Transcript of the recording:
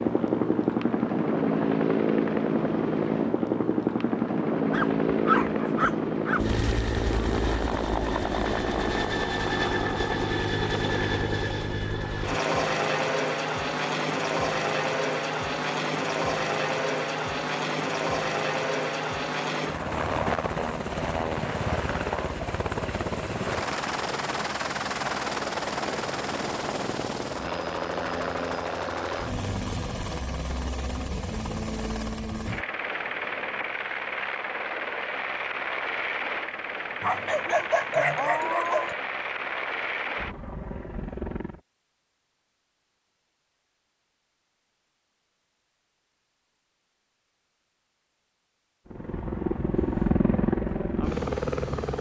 (no speech)